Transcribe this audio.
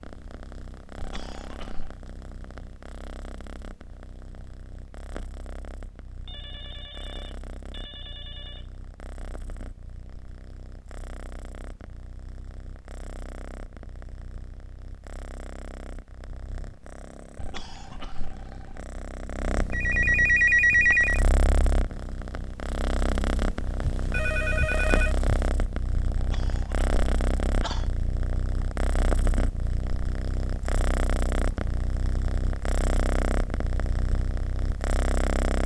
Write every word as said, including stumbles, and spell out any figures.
(no speech)